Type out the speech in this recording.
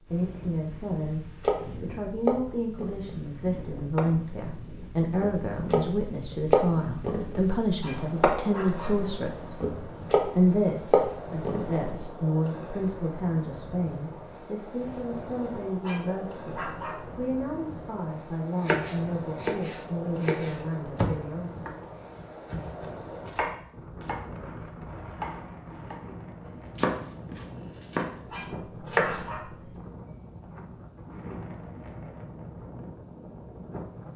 In 1807, the Tribunal of the Inquisition existed in Valencia, and Arago was witness to the trial and punishment of a pretended sorceress. And this, as it says, in one of the principal towns of Spain, is seen to a celebrated university. We are now inspired by large and noble thoughts and living in a land of curiosity.